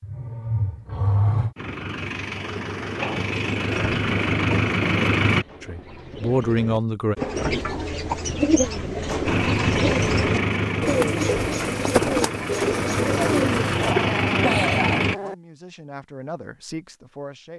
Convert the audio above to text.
Bordering on the ground. One musician after another seeks the forest shade.